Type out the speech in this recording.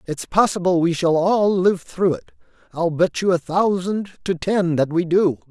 It's possible we shall all live through it. I'll bet you 1,000 to 10 that we do.